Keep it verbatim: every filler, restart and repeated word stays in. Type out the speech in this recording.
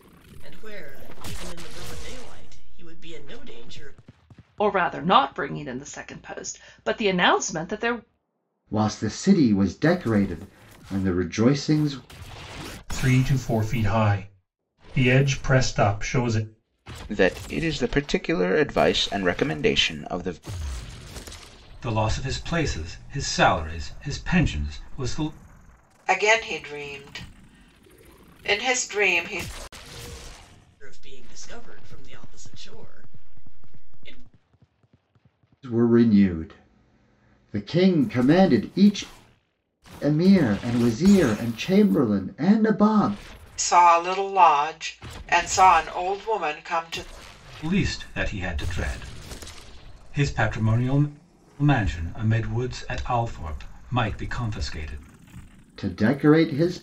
and where, even in the broad daylight, he would be in no danger. Or rather not bringing in the second post, but the announcement that there... Whilst the city was decorated, and the rejoicings... Three to four feet high. The edge pressed up shows it. That it is the particular advice and recommendation of the... The loss of his places, his salaries, his pensions, was the... Again he dreamed. In his dream he... of being discovered from the opposite shore. It... were renewed. The king commanded each emir and wazir and chamberlain and nabab. Saw a little lodge, and saw an old woman come to... least that he had to dread. His patrimonial mansion amid woods at Althorpe might be confiscated. To decorate his